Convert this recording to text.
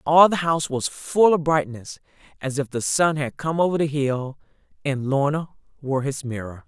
All the house was full of brightness, as if the sun had come over the hill, and Lorna were his mirror.